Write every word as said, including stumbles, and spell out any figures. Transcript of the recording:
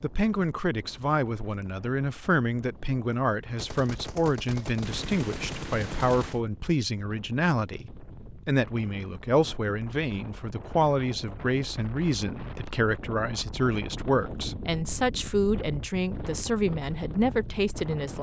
The Penguin critics vie with one another in affirming that Penguin art has from its origin been distinguished by a powerful and pleasing originality, and that we may look elsewhere in vain for the qualities of grace and reason that characterize its earliest works. And such food and drink the serving man had never tasted in his